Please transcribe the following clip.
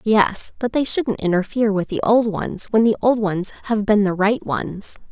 Yes, but they shouldn't interfere with the old ones when the old ones have been the right ones.